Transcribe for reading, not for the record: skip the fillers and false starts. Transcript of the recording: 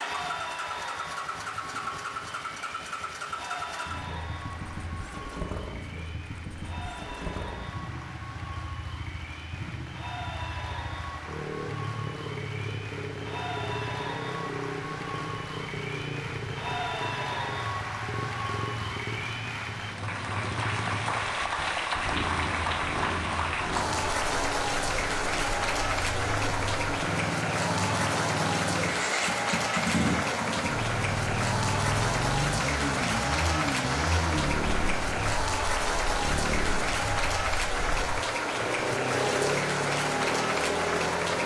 (no speech)